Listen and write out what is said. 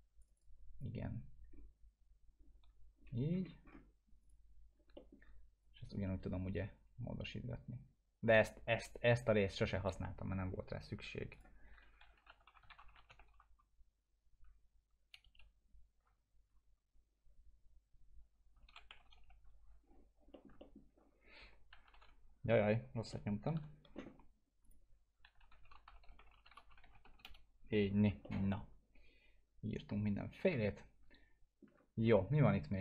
Igen. Így. És ezt ugyanúgy tudom ugye módosítgatni. De ezt a részt sose használtam, mert nem volt rá szükség. Jajjaj, rosszat nyomtam. Így, na. Írtunk mindenfélét. Jó, mi van itt még?